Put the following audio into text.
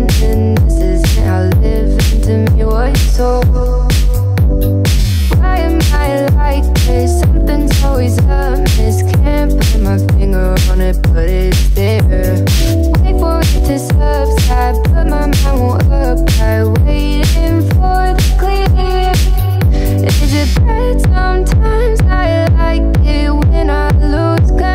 and this isn't how living to me was told. Why am I like this? Something's always amiss. Can't put my finger on it, but it's there. Wait for it to subside, but my mind won't apply. Waiting for the clear. Is it bad? Sometimes I like it when I lose control.